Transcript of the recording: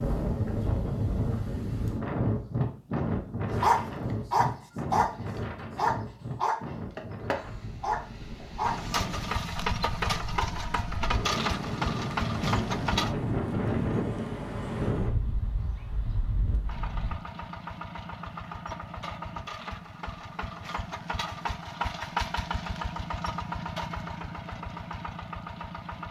(no speech)